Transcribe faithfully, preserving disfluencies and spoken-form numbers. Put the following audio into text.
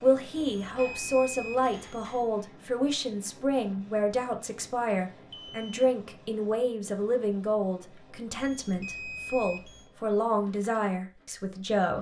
Will he, hope's source of light, behold fruition spring where doubts expire, and drink in waves of living gold contentment full for long desire? With Joe.